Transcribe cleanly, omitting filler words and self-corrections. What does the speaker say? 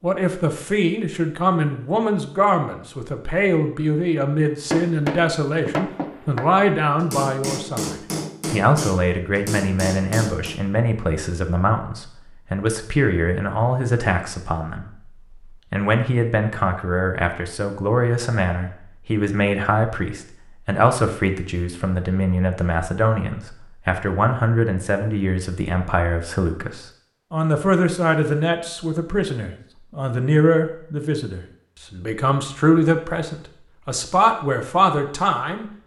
What if the fiend should come in woman's garments with a pale beauty amid sin and desolation, and lie down by your side? He also laid a great many men in ambush in many places of the mountains, and was superior in all his attacks upon them. And when he had been conqueror after so glorious a manner, he was made high priest, and also freed the Jews from the dominion of the Macedonians, after 170 years of the empire of Seleucus. On the further side of the nets were the prisoners, on the nearer the visitors. It becomes truly the present, a spot where Father Time